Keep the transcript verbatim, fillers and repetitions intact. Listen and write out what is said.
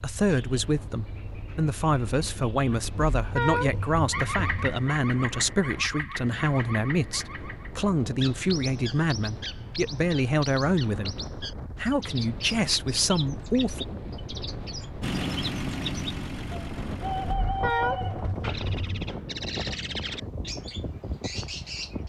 A third was with them, and the five of us, for Weymouth's brother had not yet grasped the fact that a man and not a spirit shrieked and howled in our midst, clung to the infuriated madman, yet barely held our own with him. How can you jest with some awful...